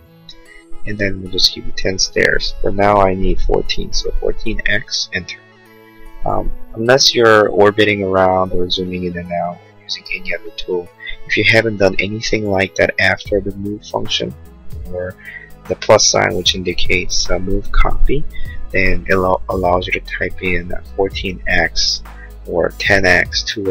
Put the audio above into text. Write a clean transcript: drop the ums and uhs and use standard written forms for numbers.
And then we'll just give you 10 stairs. For now I need 14, so 14x, enter. Unless you're orbiting around or zooming in and out using any other tool, if you haven't done anything like that after the move function or the plus sign which indicates move copy, then it allows you to type in 14x or 10x, 2x